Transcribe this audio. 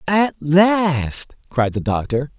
"At last!" cried the doctor.